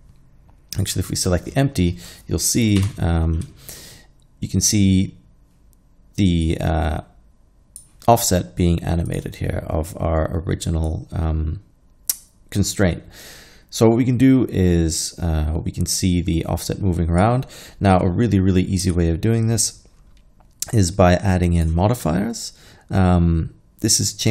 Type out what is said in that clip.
Actually, if we select the empty, you'll see, you can see the offset being animated here of our original constraint. So what we can do is we can see the offset moving around. Now, a really easy way of doing this is by adding in modifiers. This is